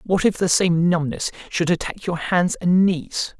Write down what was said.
What if the same numbness should attack your hands and knees?